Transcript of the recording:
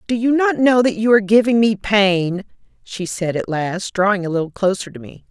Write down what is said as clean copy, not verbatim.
"Do you not know that you are giving me pain?" she said at last, drawing a little closer to me.